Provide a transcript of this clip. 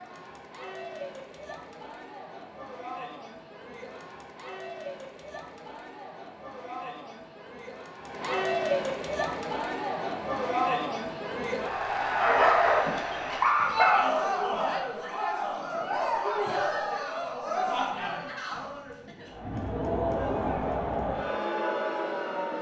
(no speech)